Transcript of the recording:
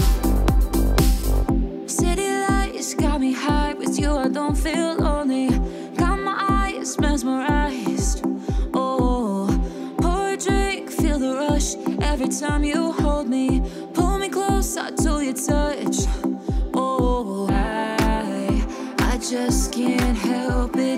City lights got me high. With you I don't feel lonely. Got my eyes mesmerized. Oh, pour a drink, feel the rush every time you hold me. Pull me closer to your touch. Oh, I just can't help it.